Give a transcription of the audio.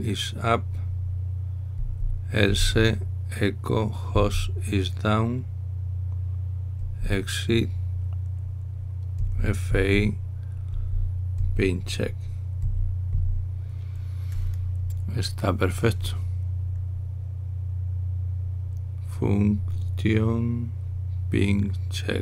is up, else echo host is down, exit fi pin check. Está perfecto. Función pin check.